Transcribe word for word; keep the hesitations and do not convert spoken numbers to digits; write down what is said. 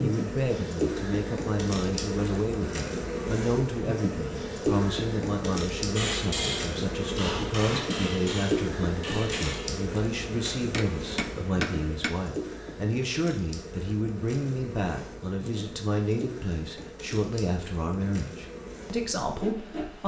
It begged me to make up my mind to run away with her, unknown to everybody, promising that my honor should not suffer from such a step because, three days after my departure, everybody should receive notice of my being his wife. And he assured me that he would bring me back on a visit to my native place shortly after our marriage. Example.